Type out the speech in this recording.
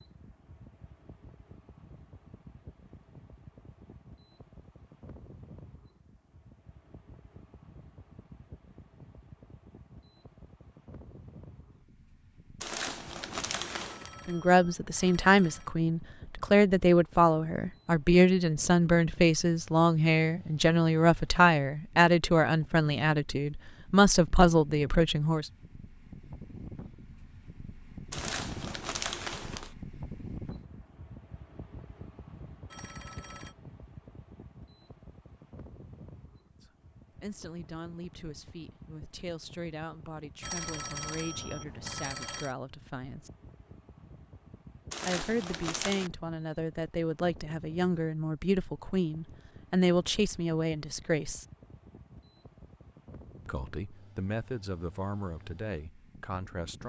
And Grubbs, at the same time as the Queen, declared that they would follow her. Our bearded and sunburned faces, long hair, and generally rough attire, added to our unfriendly attitude, must have puzzled the approaching horse. Instantly, Don leaped to his feet, and with tail straight out and body trembling from rage, he uttered a savage growl of defiance. I have heard the bees saying to one another that they would like to have a younger and more beautiful queen, and they will chase me away in disgrace. The methods of the farmer of today contrast